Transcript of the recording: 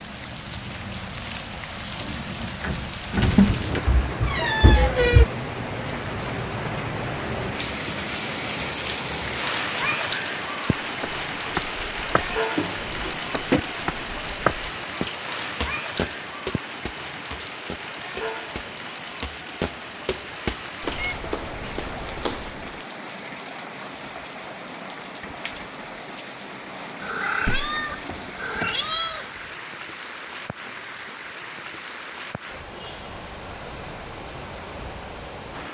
(no speech)